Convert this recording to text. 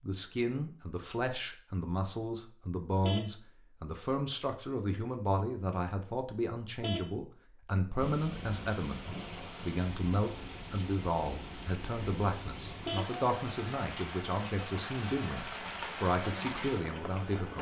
The skin and the flesh and the muscles and the bones and the firm structure of the human body that I had thought to be unchangeable and permanent as adamant began to melt and dissolve, had turned to blackness, not the darkness of night with which objects are seen dimly, for I could see clearly and without difficulty.